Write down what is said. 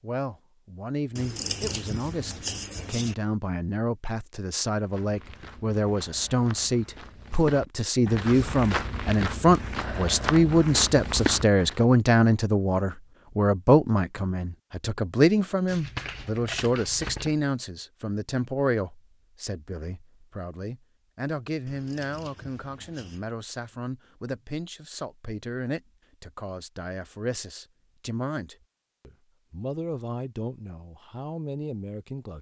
Well, one evening, it was in August. I came down by a narrow path to the side of a lake where there was a stone seat put up to see the view from, and in front was 3 wooden steps of stairs going down into the water where a boat might come in. I took a bleeding from him, little short of 16 ounces from the temporal, said Billy proudly, and I'll give him now a concoction of meadow saffron with a pinch of saltpeter in it to cause diaphoresis. D'you mind? Mother of I don't know how many American